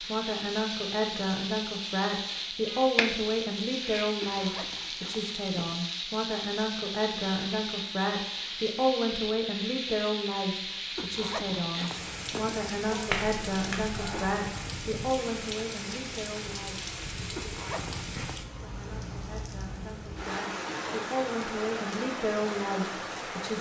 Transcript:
Mother and Uncle Edgar and Uncle Fred, they all went away and lived their own life, but she stayed on. Mother and Uncle Edgar and Uncle Fred, they all went away and lived their own life, but she stayed on. Mother and Uncle Edgar and Uncle Fred, they all went away and lived their own life, but she stayed on. Mother and Uncle Edgar and Uncle Fred, they all went away and lived their own life, but she